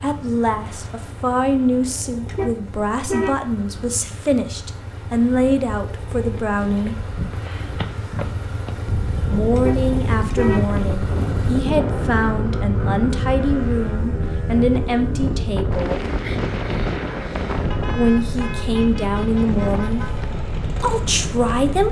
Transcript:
At last a fine new suit with brass buttons was finished and laid out for the brownie. Morning after morning, he had found an untidy room and an empty table. When he came down in the morning, "I'll try them